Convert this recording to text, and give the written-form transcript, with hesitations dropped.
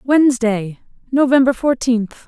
Wednesday, November 14th.